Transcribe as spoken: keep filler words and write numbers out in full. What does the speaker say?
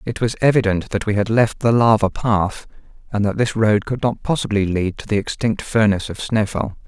It was evident that we had left the lava path, and that this road could not possibly lead to the extinct furnace of Snæfell.